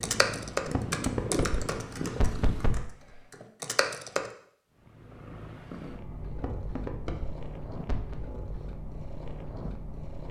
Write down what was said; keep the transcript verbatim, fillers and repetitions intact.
(no speech)